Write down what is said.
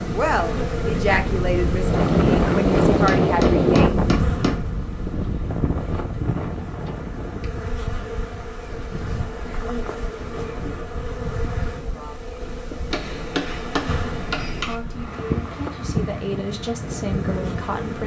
Well, ejaculated Mr. King when his party had regained their seat. Auntie dear, can't you see that Ada is just the same girl in cotton